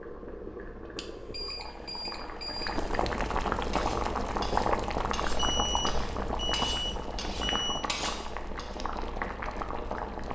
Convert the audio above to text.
(no speech)